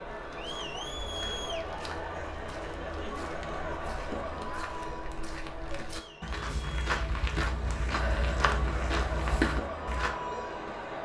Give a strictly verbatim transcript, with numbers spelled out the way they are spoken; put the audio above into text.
(no speech)